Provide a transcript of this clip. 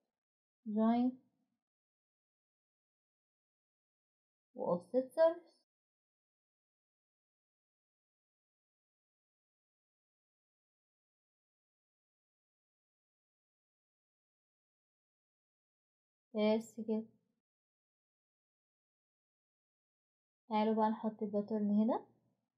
joint وoffset surface. بس كده. تعالوا بقى نحط الباترن هنا.